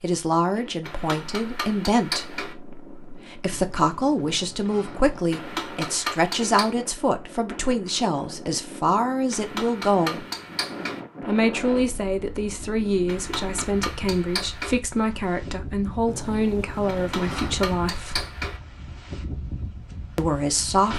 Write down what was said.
It is large and pointed and bent. If the cockle wishes to move quickly, it stretches out its foot from between the shells as far as it will go. I may truly say that these 3 years which I spent at Cambridge fixed my character and the whole tone and colour of my future life. They were as soft